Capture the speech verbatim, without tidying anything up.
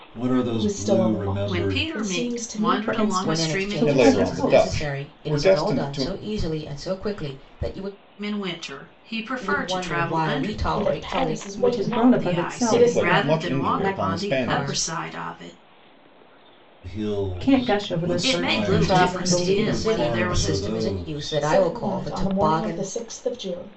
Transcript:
What are those blue still remembered? When Peter meets wandered along a streaming necessary, it is all done so easily and so quickly that you would. In winter, he preferred to travel under we tolerate Texas, which is grown up of itself, rather than walk upon the upper side of it. He'll can't gush over this. It made little difference to him whether there was a system is in use that I will call the toboggan. On the morning of the sixth of June.